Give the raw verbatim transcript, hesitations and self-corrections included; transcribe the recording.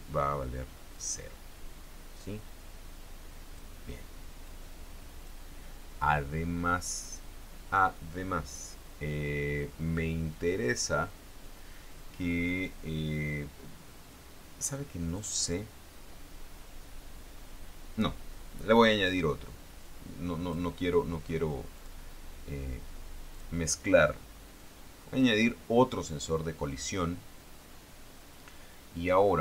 va a valer cero. ¿Sí? Bien. Además, además, eh, me interesa que, eh, ¿sabe que no sé? No, le voy a añadir otro. No, no, no quiero, no quiero eh, mezclar. Voy a añadir otro sensor de colisión. Y ahora